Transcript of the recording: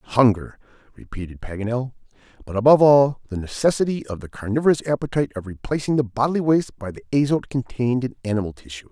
Hunger, repeated Paganel. But above all, the necessity of the carnivorous appetite of replacing the bodily waste by the azote contained in animal tissue.